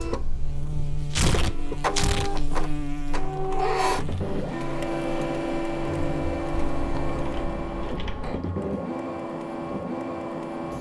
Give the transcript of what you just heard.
(no speech)